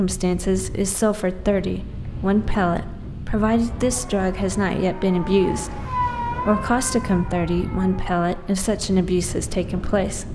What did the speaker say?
circumstances is sulfur 30, 1 pellet, provided this drug has not yet been abused, or causticum 30, 1 pellet if such an abuse has taken place.